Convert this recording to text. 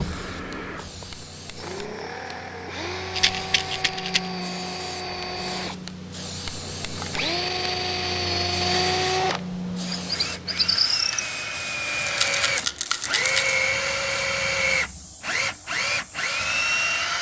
(no speech)